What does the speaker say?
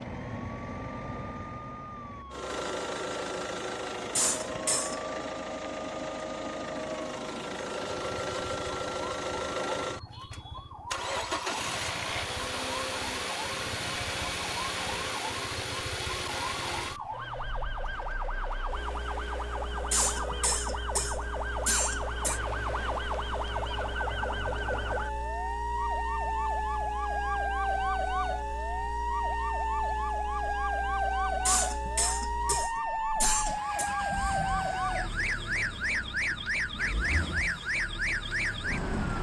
(no speech)